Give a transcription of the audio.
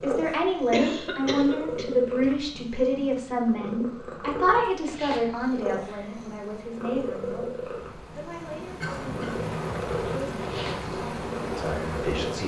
Is there any limit, I wonder, to the brutish stupidity of some men? I thought I had discovered Armadale's limit when I was his neighbor. But my later... Sorry, impatience.